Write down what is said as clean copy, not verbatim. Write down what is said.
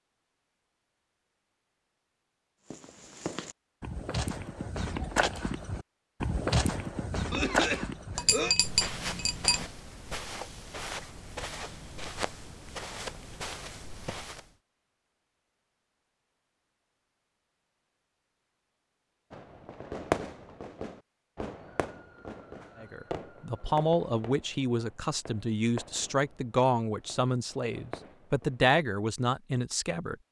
The pommel of which he was accustomed to use to strike the gong which summoned slaves, but the dagger was not in its scabbard.